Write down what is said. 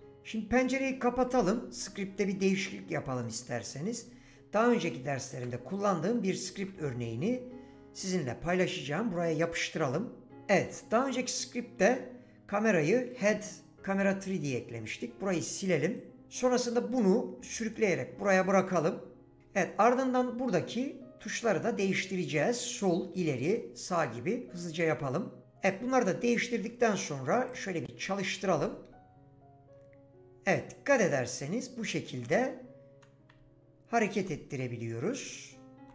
Şimdi pencereyi kapatalım. Script'te bir değişiklik yapalım isterseniz. Daha önceki derslerimde kullandığım bir script örneğini sizinle paylaşacağım. Buraya yapıştıralım. Evet, daha önceki script'te kamerayı Head Camera 3D'ye eklemiştik. Burayı silelim. Sonrasında bunu sürükleyerek buraya bırakalım. Evet, ardından buradaki tuşları da değiştireceğiz. Sol, ileri, sağ gibi hızlıca yapalım. Evet, bunları da değiştirdikten sonra şöyle bir çalıştıralım. Evet, dikkat ederseniz bu şekilde hareket ettirebiliyoruz.